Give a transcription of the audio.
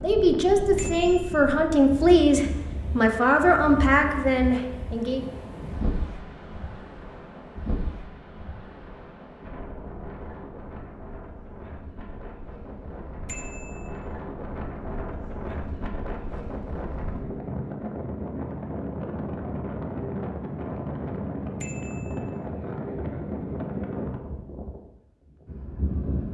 They'd be just the thing for hunting fleas. My father unpacked them and gave...